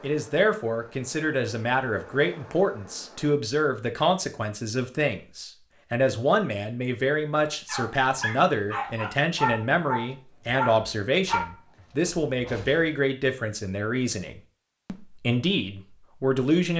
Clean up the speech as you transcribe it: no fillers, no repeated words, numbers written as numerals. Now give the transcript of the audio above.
It is therefore considered as a matter of great importance to observe the consequences of things; and as one man may very much surpass another in attention and memory and observation, this will make a very great difference in their reasoning. Indeed, were delusion